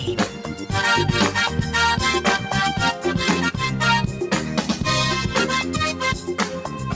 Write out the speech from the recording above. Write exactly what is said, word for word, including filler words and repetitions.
(no speech)